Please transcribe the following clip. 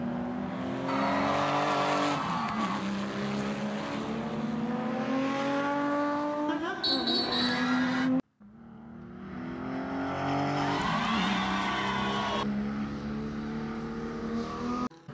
(no speech)